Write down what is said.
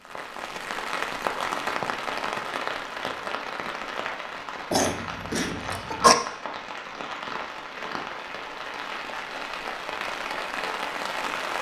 (no speech)